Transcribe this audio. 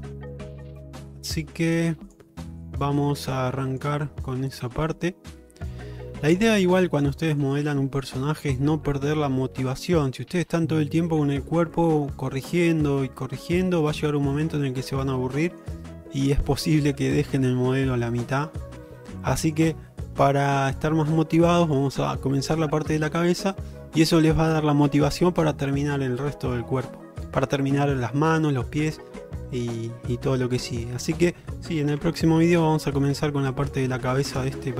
Así que vamos a arrancar con esa parte. La idea igual cuando ustedes modelan un personaje es no perder la motivación. Si ustedes están todo el tiempo con el cuerpo corrigiendo y corrigiendo, va a llegar un momento en el que se van a aburrir y es posible que dejen el modelo a la mitad. Así que para estar más motivados vamos a comenzar la parte de la cabeza y eso les va a dar la motivación para terminar el resto del cuerpo. Para terminar las manos, los pies y todo lo que sigue. Así que sí, en el próximo video vamos a comenzar con la parte de la cabeza de este personaje.